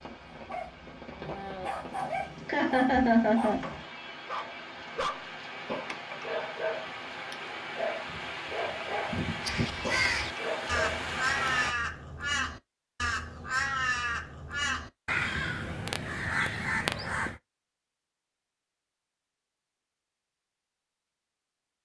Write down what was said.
(no speech)